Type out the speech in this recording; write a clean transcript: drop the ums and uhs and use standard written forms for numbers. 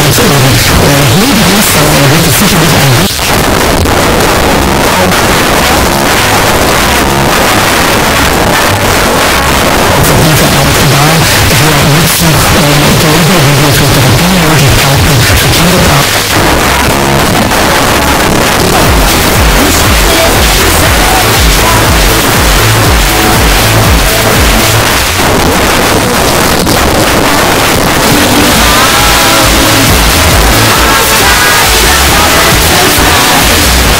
(no speech)